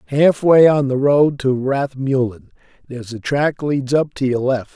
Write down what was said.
Halfway on the road to Rathmullen, there's a track leads up to your left.